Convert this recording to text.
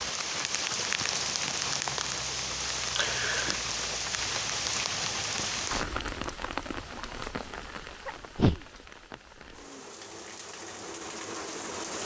(no speech)